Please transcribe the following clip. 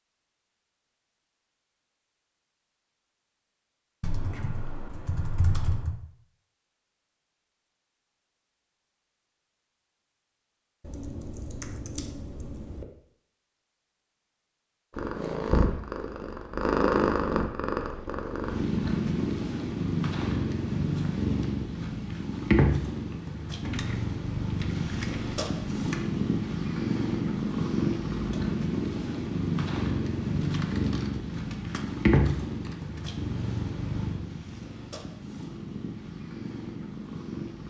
(no speech)